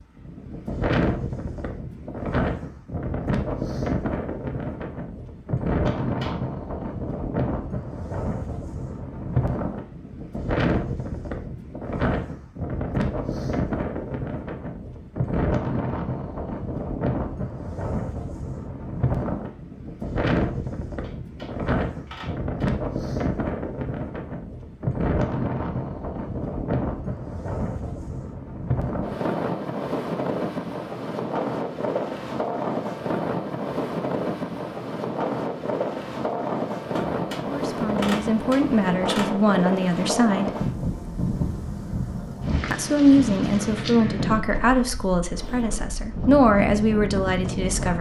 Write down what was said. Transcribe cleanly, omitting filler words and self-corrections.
Important matters with one on the other side. Not so amusing and so fluent a talker out of school as his predecessor, nor, as we were delighted to discover,